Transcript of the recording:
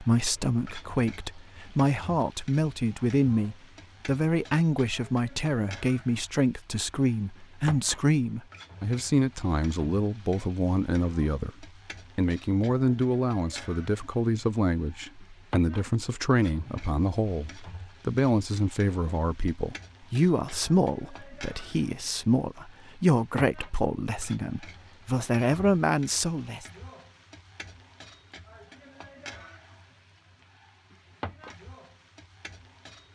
My stomach quaked. My heart melted within me. The very anguish of my terror gave me strength to scream, and scream. I have seen at times a little both of one and of the other. In making more than due allowance for the difficulties of language and the difference of training upon the whole, the balance is in favor of our people. You are small, but he is smaller. Your great Paul Lessingham. Was there ever a man so less?